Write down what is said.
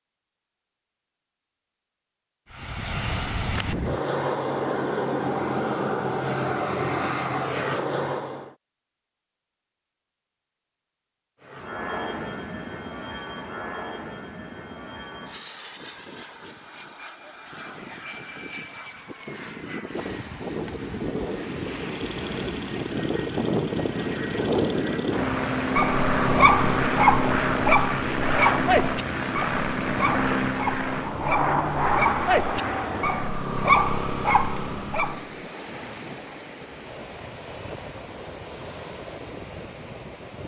(no speech)